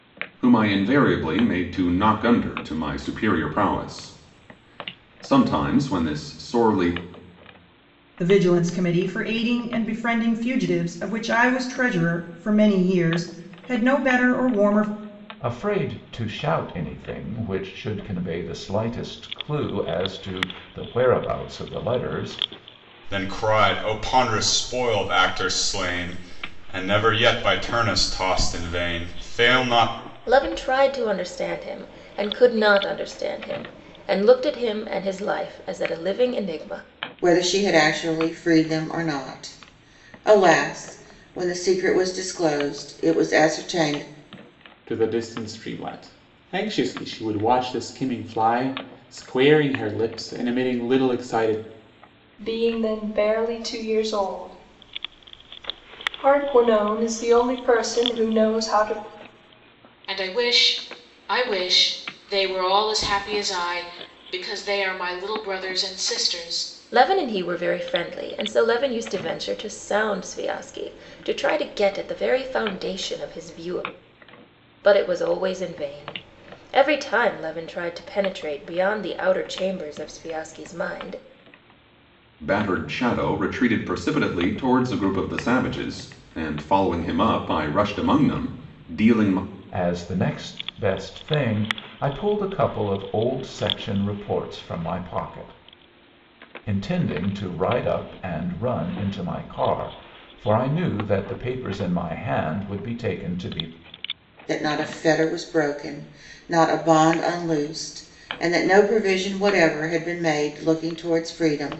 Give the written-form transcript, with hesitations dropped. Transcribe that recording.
whom I invariably made to knock under to my superior prowess. Sometimes, when this sorely... The Vigilance Committee for Aiding and Befriending Fugitives, of which I was treasurer for many years, had no better or warmer... Afraid to shout anything which should convey the slightest clue as to the whereabouts of the letters, then cried, O ponderous spoil of actors slain, and never yet by Turnus tossed in vain, fail not. Levin tried to understand him, and could not understand him, and looked at him and his life as at a living enigma. Whether she had actually freed them or not. Alas, when the secret was disclosed, it was ascertained to the distant streamlet. Anxiously she would watch the skimming fly, squaring her lips and emitting little excited, being then barely 2 years old. Hardquanonne is the only person who knows how to... And I wish they were all as happy as I, because they are my little brothers and sisters. Levin and he were very friendly, and so Levin used to venture to sound Sviazhsky, to try to get at the very foundation of his view. But it was always in vain. Every time Levin tried to penetrate beyond the outer chambers of Sviazhsky's mind, Battered Shadow retreated precipitately towards a group of the savages, and following him up, I rushed among them, dealing... As the next best thing, I pulled a couple of old section reports from my pocket, intending to ride up and run into my car, for I knew that the papers in my hand would be taken to be... That not a fetter was broken, not a bond unloosed, and that no provision whatever had been made looking towards freedom.